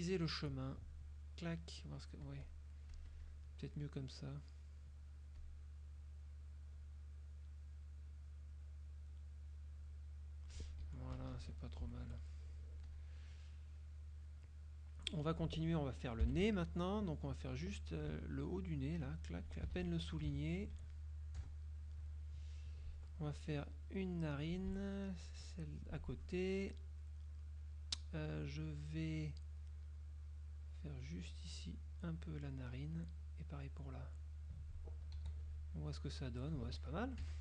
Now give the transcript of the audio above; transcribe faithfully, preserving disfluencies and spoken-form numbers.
le chemin. Clac. Voir ce que... ouais. Peut-être mieux comme ça. Voilà, c'est pas trop mal. On va continuer, on va faire le nez maintenant. Donc on va faire juste euh, le haut du nez, là. Clac, à peine le souligner. On va faire une narine, celle à côté. Euh, je vais faire juste ici un peu la narine. Et pareil pour là. On voit ce que ça donne. Ouais, c'est pas mal.